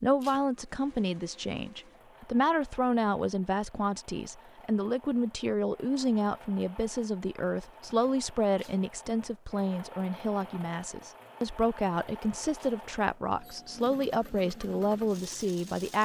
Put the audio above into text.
No violence accompanied this change. The matter thrown out was in vast quantities, and the liquid material oozing out from the abysses of the earth slowly spread in extensive plains or in hillocky masses. As broke out, it consisted of trap rocks, slowly upraised to the level of the sea by the